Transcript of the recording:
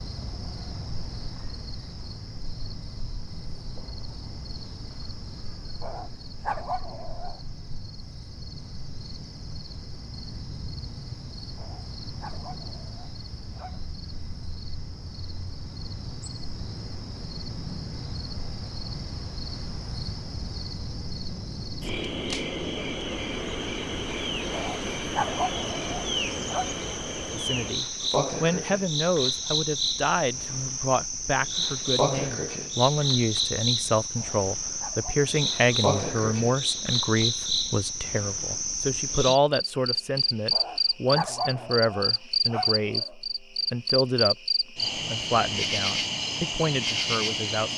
When heaven knows, I would have died to have brought back her good name. Long unused to any self-control, the piercing agony of her remorse and grief was terrible. So she put all that sort of sentiment, once and forever, in the grave, and filled it up and flattened it down. He pointed to her with his outstretched